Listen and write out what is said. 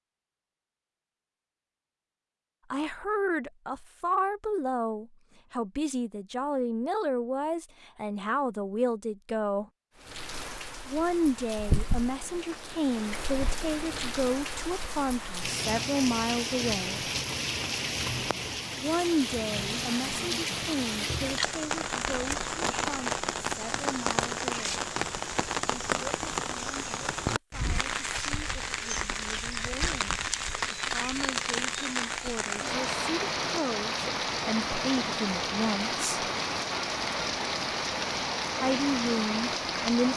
I heard afar below how busy the jolly miller was, and how the wheel did go. One day a messenger came for the tailor to go to a farmhouse several miles away. One day a messenger came for the tailor to go to a farmhouse several miles away. He lit his hand out to the fire to see if it was really warm. The farmer gave him an order for a suit of clothes and paid him at once. Tidy room and an